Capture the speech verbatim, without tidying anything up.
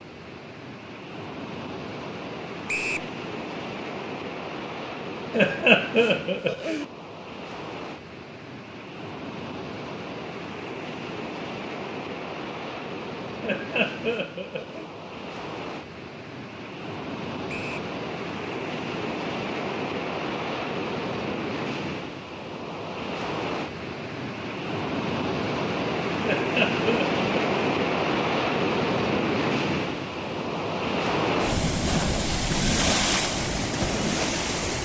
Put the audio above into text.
(no speech)